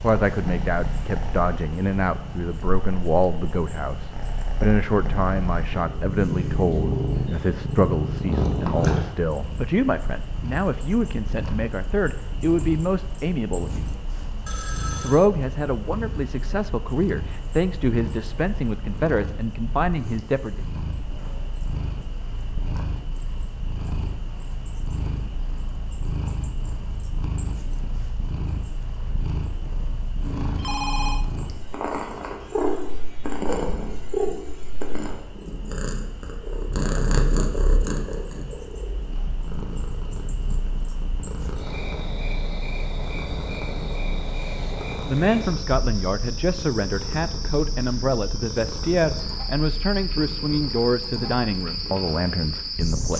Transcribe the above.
As far as I could make out, he kept dodging in and out through the broken wall of the goat house. But in a short time, my shot evidently told, as his struggles ceased and all was still. But you, my friend, now if you would consent to make our third, it would be most amiable with you. The rogue has had a wonderfully successful career, thanks to his dispensing with Confederates and confining his depredations. The man from Scotland Yard had just surrendered hat, coat, and umbrella to the vestiaire and was turning through swinging doors to the dining room. All the lanterns in the place.